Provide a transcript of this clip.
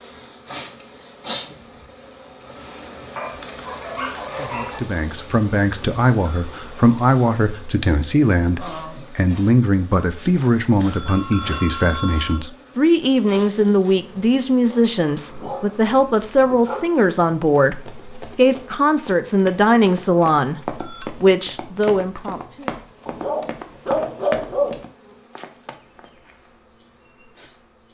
To Banks, from Banks to Eyewater, from Eyewater to Tennessee Land, and lingering but a feverish moment upon each of these fascinations. 3 evenings in the week, these musicians, with the help of several singers on board, gave concerts in the dining salon, which, though impromptu,